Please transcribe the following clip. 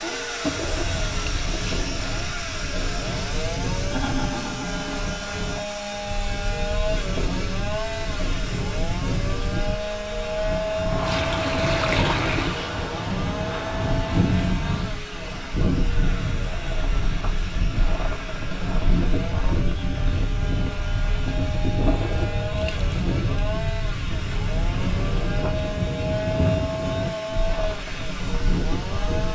(no speech)